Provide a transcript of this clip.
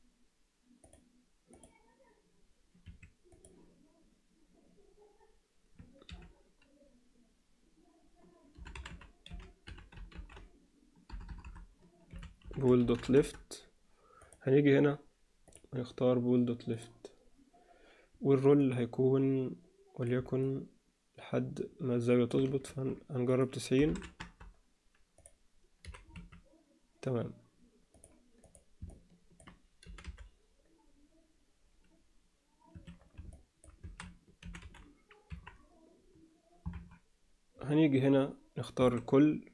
بول دوت ليفت. هنيجي هنا هنختار بول دوت ليفت، والرول هيكون وليكن لحد ما الزاوية تظبط، فهنجرب 90. تمام. هنيجي هنا نختار الكل